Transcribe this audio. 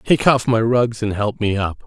Take off my rugs and help me up.